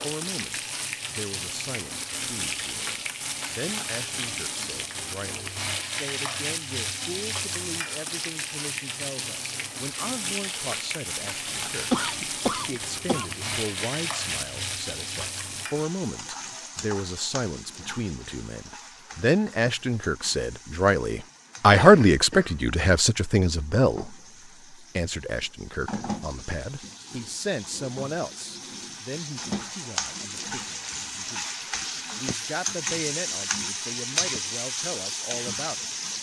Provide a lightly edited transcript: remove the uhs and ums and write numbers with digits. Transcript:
For a moment, there was a silence between the two. Then Ashton Kirk said, brightly, "Say it again, you're fools to believe everything the Commission tells us." When Osborn caught sight of Ashton Kirk, he expanded into a wide smile of satisfaction. For a moment, there was a silence between the two men. Then Ashton Kirk said, dryly, "I hardly expected you to have such a thing as a bell," answered Ashton Kirk on the pad. He sent someone else. Then he fixed his eye on the figure. "We've got the bayonet on you, so you might as well tell us all about it."